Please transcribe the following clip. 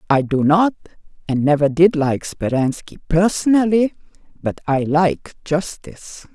I do not and never did like Speransky personally, but I like justice.